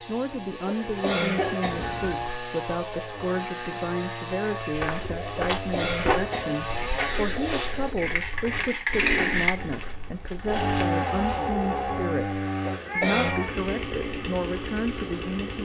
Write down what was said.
nor did the unbelieving king escape without the scourge of divine severity and chastisement and correction, for he was troubled with frequent fits of madness, and possessed by an unclean spirit, could not be corrected, nor return to the unity